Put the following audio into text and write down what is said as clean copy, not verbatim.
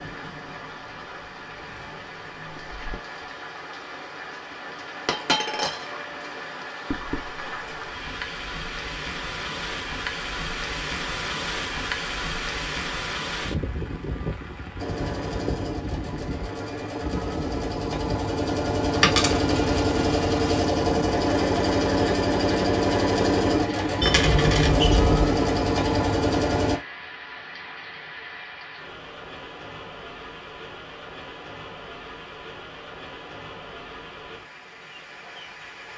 (no speech)